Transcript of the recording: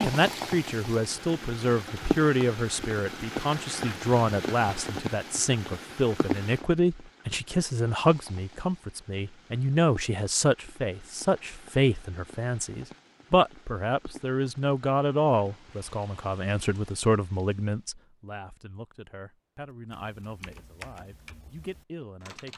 Can that creature who has still preserved the purity of her spirit be consciously drawn at last into that sink of filth and iniquity? And she kisses and hugs me, comforts me, and you know she has such faith in her fancies. But perhaps there is no God at all, Raskolnikov answered with a sort of malignance, laughed, and looked at her. Katerina Ivanovna is alive. You get ill and are taken